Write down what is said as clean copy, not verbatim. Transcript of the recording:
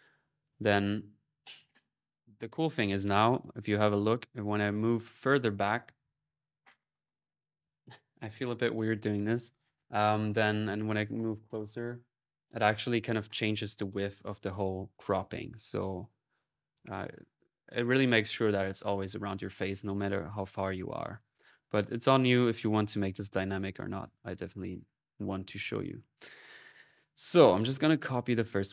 then the cool thing is now, if you have a look, when I move further back, I feel a bit weird doing this. And when I move closer, it actually kind of changes the width of the whole cropping. So it really makes sure that it's always around your face, no matter how far you are. But it's on you if you want to make this dynamic or not. I definitely want to show you. So I'm just going to copy the first